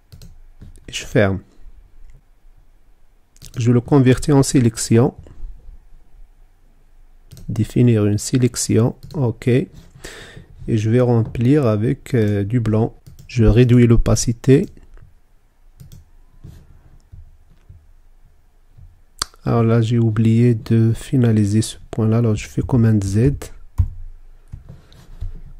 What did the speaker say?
et je ferme. Je le convertis en sélection. Définir une sélection, OK. Et je vais remplir avec du blanc. Je réduis l'opacité. Alors là, j'ai oublié de finaliser ce point-là. Alors je fais commande Z.